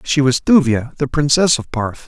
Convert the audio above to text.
She was Thuvia, the princess of Parth.